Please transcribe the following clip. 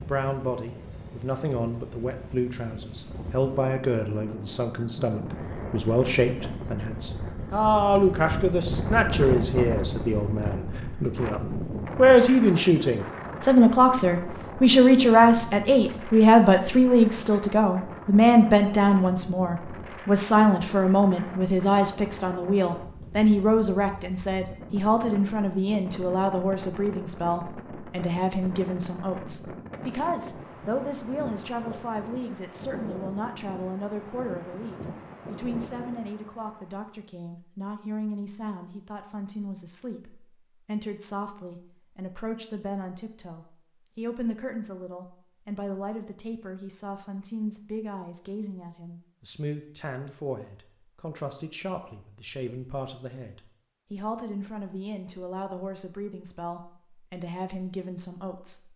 brown body, with nothing on but the wet blue trousers, held by a girdle over the sunken stomach, was well-shaped and handsome. "Ah, Lukashka the Snatcher is here," said the old man, looking up. "Where has he been shooting?" 7 o'clock, sir. We shall reach Arras at 8. We have but 3 leagues still to go." The man bent down once more, was silent for a moment with his eyes fixed on the wheel. Then he rose erect and said he halted in front of the inn to allow the horse a breathing spell, and to have him given some oats. "Because, though this wheel has traveled 5 leagues, it certainly will not travel another quarter of a league." Between 7 and 8 o'clock the doctor came. Not hearing any sound, he thought Fantine was asleep, entered softly, and approached the bed on tiptoe. He opened the curtains a little, and by the light of the taper he saw Fantine's big eyes gazing at him. The smooth, tanned forehead contrasted sharply with the shaven part of the head. He halted in front of the inn to allow the horse a breathing spell, and to have him given some oats.